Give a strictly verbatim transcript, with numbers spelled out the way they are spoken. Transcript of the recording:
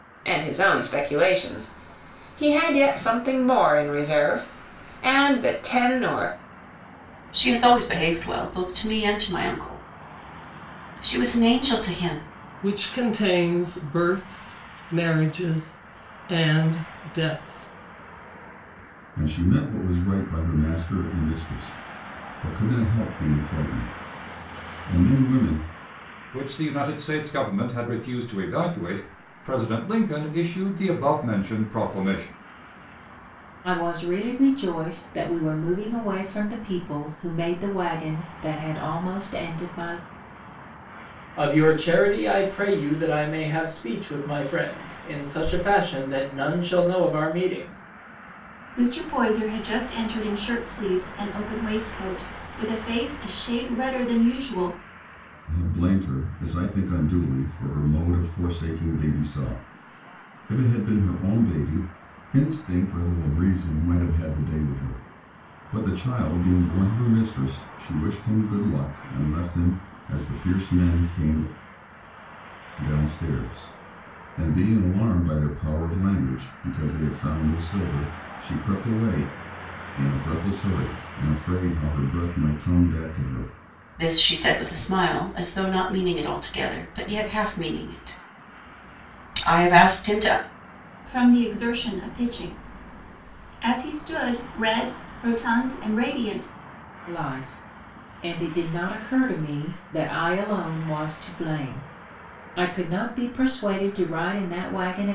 and his own speculations, he had yet something more in reserve, and the ten or... She has always behaved well, both to me and to my uncle. She was an angel to him. Which contains births, marriages, and deaths. And she meant what was right by her master and mistress, but could not help being frightened. And many women, which the United States government had refused to evacuate, President Lincoln issued the above-mentioned proclamation. I was really rejoiced that we were moving away from the people who made the wagon that had almost ended my... Of your charity I pray you that I may have speech with my friend, in such a fashion that none shall know of our meeting. Mister Poyser had just entered in shirt sleeves and open waistcoat, with a face a shade redder than usual. I have blamed her, as I think unduly, for her mode of forsaking baby Saul. If it had been her own baby, instinct rather than reason might have had the day with her. But the child, being born of her mistress, she wished him good luck and left him as the fierce men came downstairs. And being alarmed by their power of language, because they had found no silver, she crept away in a breathless hurry, and afraid how her breath might come back to her. This she said with a smile, as though not meaning it altogether, but yet half meaning it. I have asked him to... From the exertion of pitching. As he stood, red, rotund, and radiant, life, and it did not occur to me that I alone was to blame. I could not be persuaded to ride in that wagon